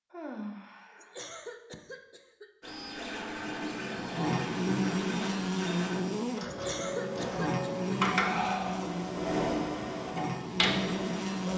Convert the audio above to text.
(no speech)